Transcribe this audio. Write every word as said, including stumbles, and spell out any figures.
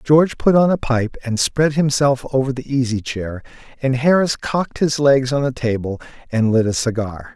George put on a pipe and spread himself over the easy chair, and Harris cocked his legs on the table and lit a cigar.